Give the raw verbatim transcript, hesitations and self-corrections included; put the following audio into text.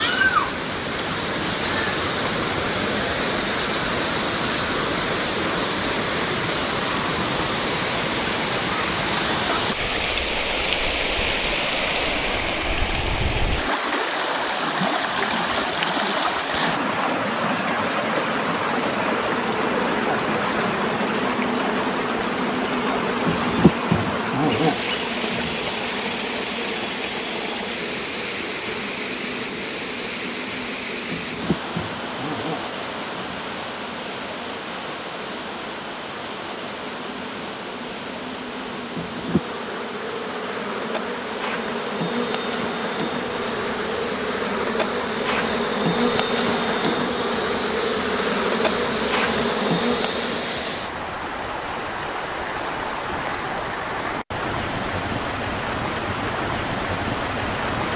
(no speech)